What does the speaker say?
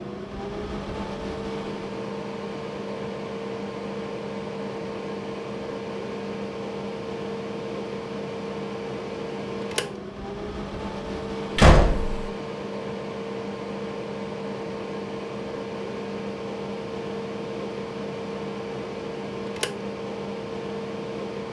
(no speech)